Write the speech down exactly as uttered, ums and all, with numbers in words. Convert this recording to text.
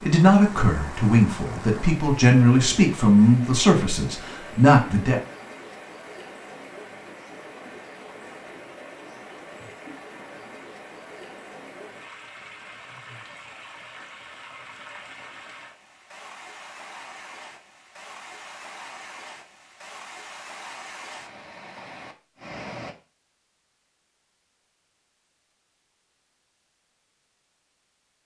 It did not occur to Wingfold that people generally speak from the surfaces, not the depth.